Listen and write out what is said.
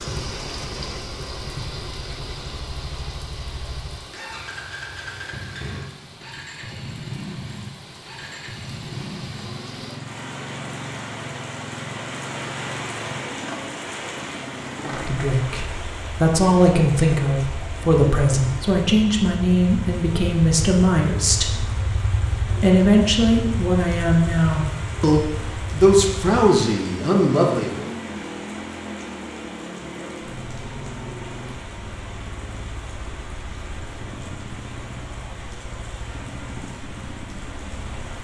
That's all I can think of for the present. So I changed my name and became Mr. Myers. And eventually, what I am now. Oh, those frowsy, unlovely.